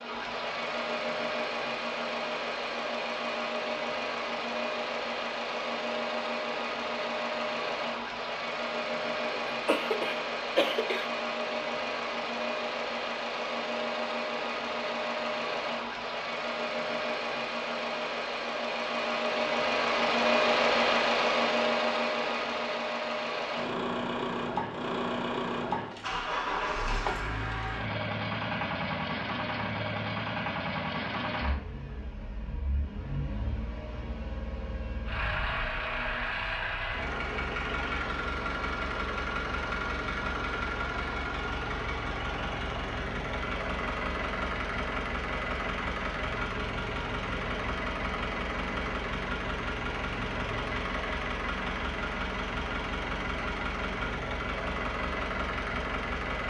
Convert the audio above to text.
(no speech)